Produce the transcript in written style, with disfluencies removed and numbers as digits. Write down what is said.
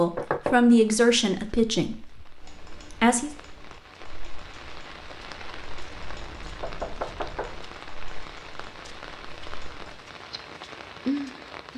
from the exertion of pitching.